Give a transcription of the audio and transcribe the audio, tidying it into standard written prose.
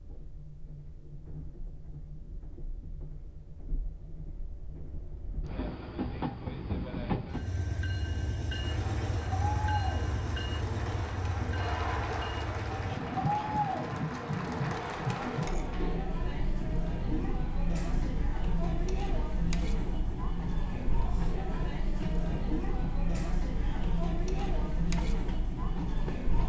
(no speech)